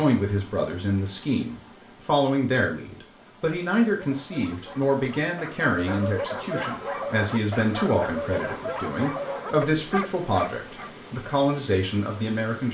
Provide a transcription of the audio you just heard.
joined with his brothers in the scheme, following their lead. But he neither conceived nor began the carrying and execution, as he has been too often credited with doing, of this fruitful project, the colonization of the American